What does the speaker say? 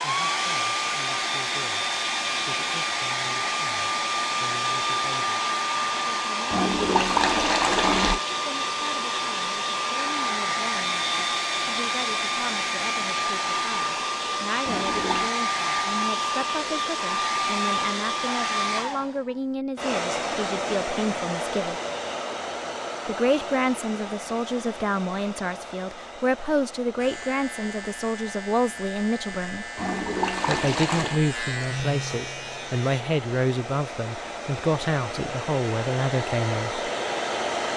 Slept off his liquor, and when anathemas were no longer ringing in his ears, he could feel painful misgiving. The great-grandsons of the soldiers of Dalmoy and Sarsfield were opposed to the great-grandsons of the soldiers of Wolseley and Mitchelburn. But they did not move from their places, and my head rose above them and got out at the hole where the ladder came in.